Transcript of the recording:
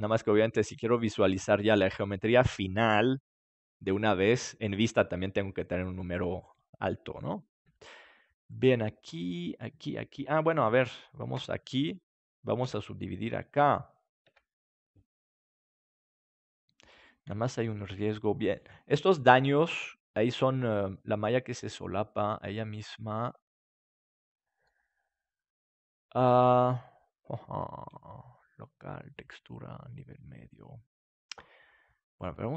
Nada más que obviamente si quiero visualizar ya la geometría final de una vez, en vista también tengo que tener un número alto, ¿no? Bien, aquí. Bueno, a ver, vamos aquí. Vamos a subdividir acá. Nada más hay un riesgo. Bien, estos daños, ahí son la malla que se solapa a ella misma. Local, textura, nivel medio. Bueno, pero vamos